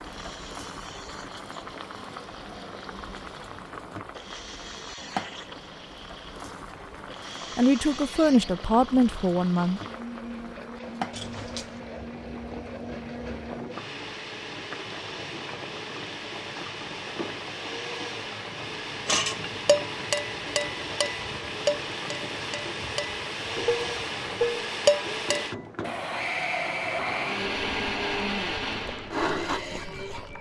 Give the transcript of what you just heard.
And we took a furnished apartment for 1 month.